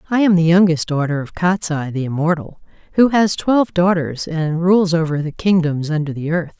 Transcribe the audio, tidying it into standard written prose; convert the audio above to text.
I am the youngest daughter of Katsai the Immortal, who has 12 daughters and rules over the kingdoms under the earth.